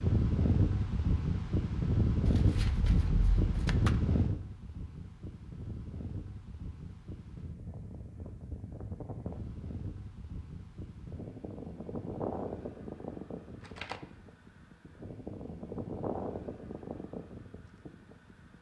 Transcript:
(no speech)